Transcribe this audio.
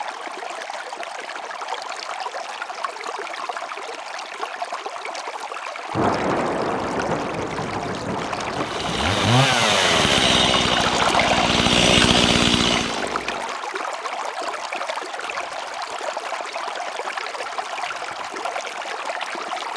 (no speech)